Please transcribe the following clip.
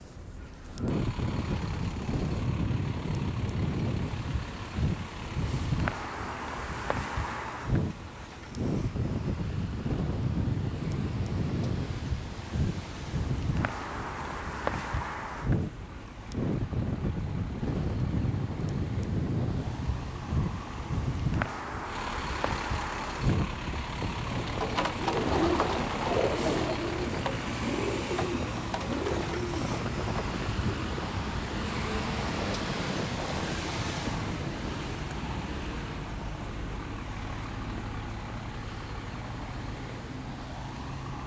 (no speech)